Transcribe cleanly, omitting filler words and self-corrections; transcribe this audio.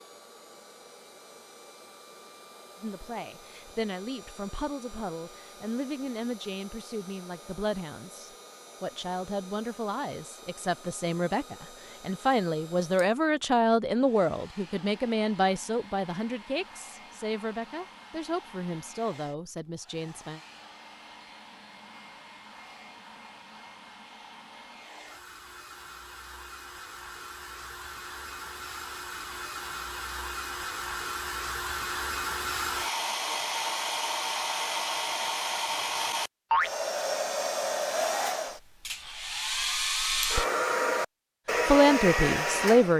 in the play. Then I leaped from puddle to puddle, and Living and Emma Jane pursued me like the bloodhounds. What child had wonderful eyes, except the same Rebecca? And finally, was there ever a child in the world who could make a man buy soap by the 100 cakes? Save Rebecca? There's hope for him still, though, said Miss Jane Smith. Philanthropy, slavery,